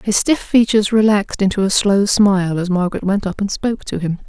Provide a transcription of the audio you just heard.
His stiff features relaxed into a slow smile as Margaret went up and spoke to him.